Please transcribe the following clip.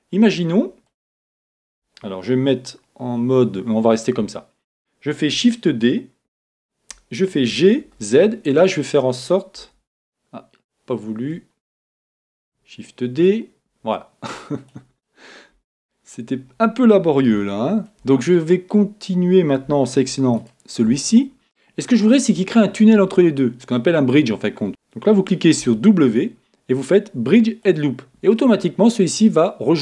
Imaginons, alors je vais me mettre en mode, on va rester comme ça. Je fais Shift D, je fais G, Z, et là je vais faire en sorte, pas voulu, Shift D, voilà. C'était un peu laborieux là, hein. Donc je vais continuer maintenant en sélectionnant celui-ci. Et ce que je voudrais, c'est qu'il crée un tunnel entre les deux, ce qu'on appelle un bridge en fin de compte. Donc là, vous cliquez sur W et vous faites Bridge Head Loop. Et automatiquement, celui-ci va rejoindre